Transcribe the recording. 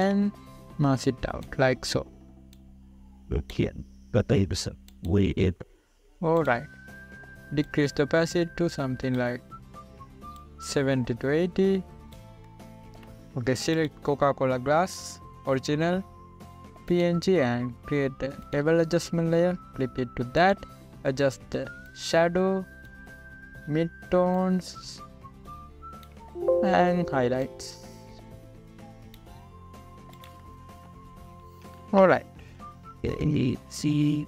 and mask it out like so. Alright, decrease the opacity to something like 70 to 80. Okay, select Coca-Cola glass original PNG and create the level adjustment layer. Clip it to that. Adjust the shadow, midtones and highlights. Alright. See